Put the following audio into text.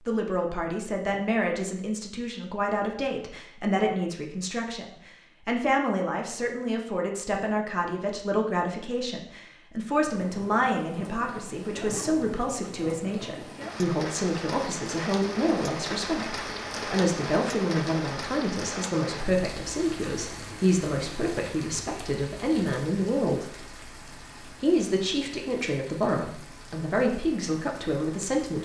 The Liberal Party said that marriage is an institution quite out of date and that it needs reconstruction. And family life certainly afforded Stepan Arkadyevitch little gratification and forced him into lying and hypocrisy, which was so repulsive to his nature. We hold sinecure offices are held with more or less respect. And as the belfryman of Von Maltinitus has the most perfect of sinecures, he is the most perfectly respected of any man in the world. He is the chief dignitary of the borough, and the very pigs look up to him with a sentiment